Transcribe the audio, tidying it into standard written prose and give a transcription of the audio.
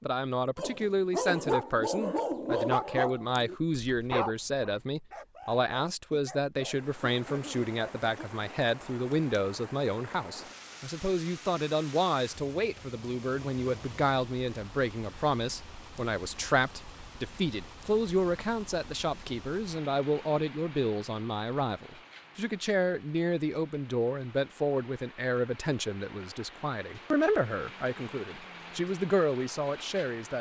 but I am not a particularly sensitive person. I did not care what my "who's your neighbor" said of me. All I asked was that they should refrain from shooting at the back of my head through the windows of my own house. I suppose you thought it unwise to wait for the bluebird when you had beguiled me into breaking a promise, when I was trapped, defeated. Close your accounts at the shopkeeper's, and I will audit your bills on my arrival. She took a chair near the open door and bent forward with an air of attention that was disquieting. Remember her, I concluded. She was the girl we saw at Sherry's that